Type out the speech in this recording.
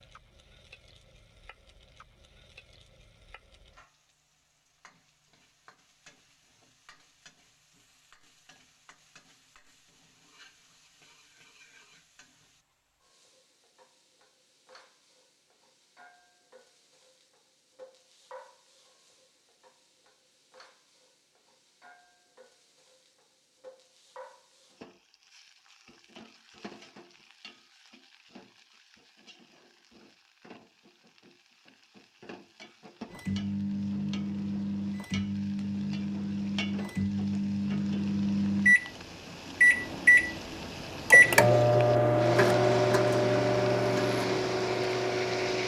(no speech)